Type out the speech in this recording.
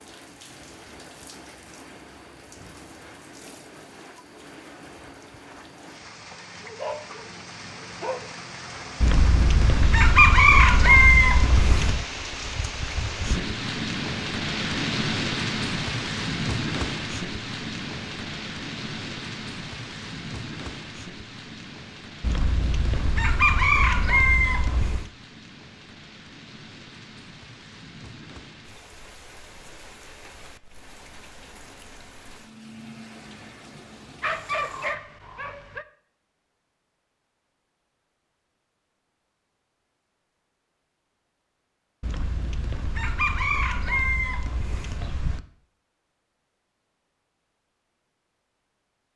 (no speech)